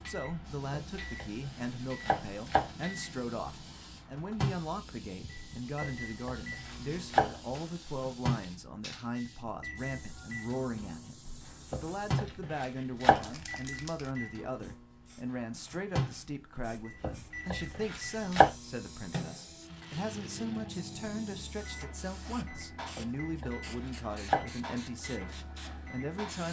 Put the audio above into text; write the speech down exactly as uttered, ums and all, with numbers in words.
So the lad took the key and milking pail and strode off, and when he unlocked the gate and got into the garden, there stood all the twelve lions on their hind paws, rampant and roaring at him. But the lad took the bag under one arm and his mother under the other, and ran straight up the steep crag with them. "I should think so," said the Princess. "It hasn't so much as turned or stretched itself once." A newly built wooden cottage with an empty sieve, and every time